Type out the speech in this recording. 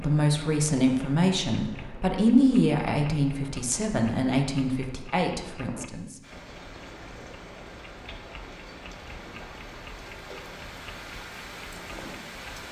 the most recent information, but in the year 1857 and 1858, for instance,